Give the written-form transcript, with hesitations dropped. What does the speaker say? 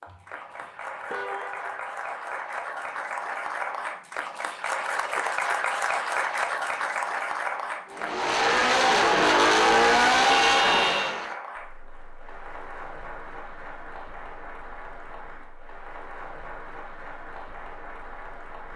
(no speech)